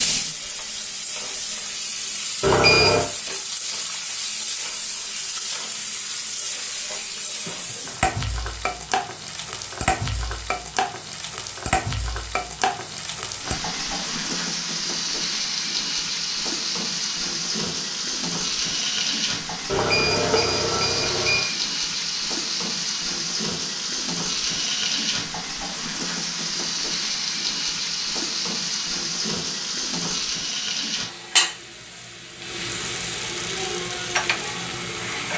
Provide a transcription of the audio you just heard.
(no speech)